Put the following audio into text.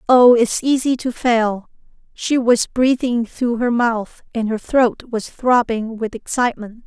Oh, it's easy to fail. She was breathing through her mouth, and her throat was throbbing with excitement.